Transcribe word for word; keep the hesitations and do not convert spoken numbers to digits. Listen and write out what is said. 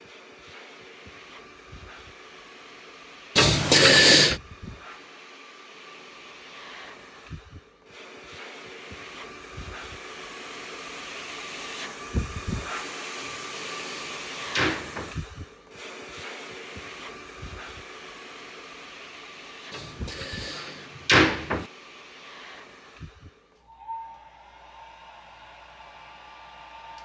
(no speech)